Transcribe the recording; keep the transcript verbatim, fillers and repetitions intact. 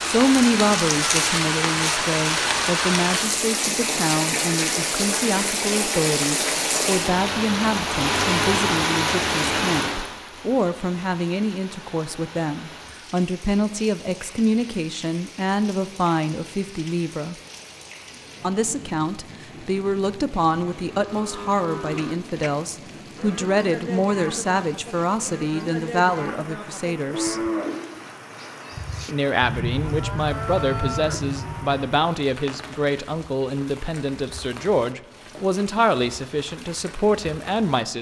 So many robberies were committed in this way that the magistrates of the town and the ecclesiastical authorities forbade the inhabitants from visiting the Egyptians' camp, or from having any intercourse with them, under penalty of excommunication and of a fine of fifty livres. On this account, they were looked upon with the utmost horror by the infidels, who dreaded more their savage ferocity than the valor of the Crusaders. Near Aberdeen, which my brother possesses by the bounty of his great uncle, independent of Sir George, was entirely sufficient to support him and my sister.